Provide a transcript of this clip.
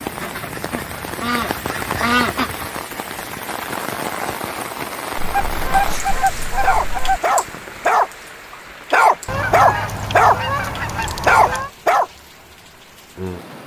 (no speech)